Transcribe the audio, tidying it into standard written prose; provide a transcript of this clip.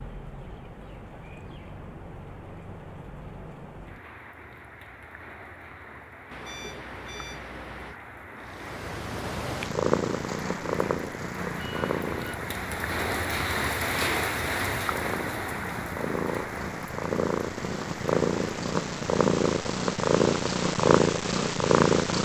(no speech)